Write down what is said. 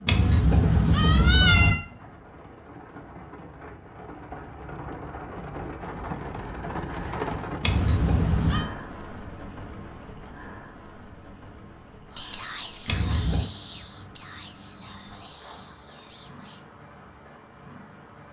(no speech)